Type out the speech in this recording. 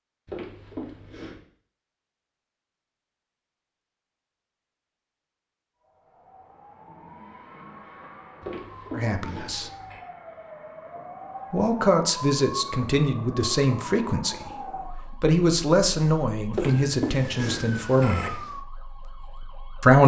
Happiness. Walcott's visits continued with the same frequency, but he was less annoying in his attentions than formerly. Frown